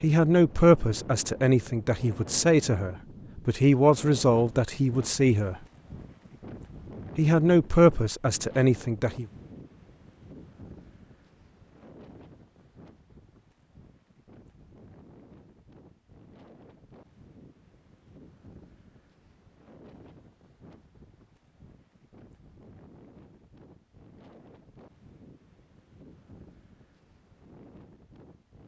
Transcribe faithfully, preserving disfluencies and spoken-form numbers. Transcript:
He had no purpose as to anything that he would say to her, but he was resolved that he would see her. He had no purpose as to anything that he